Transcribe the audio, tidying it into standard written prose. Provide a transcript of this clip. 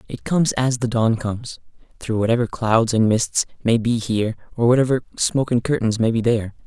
It comes as the dawn comes, through whatever clouds and mists may be here or whatever smoke and curtains may be there.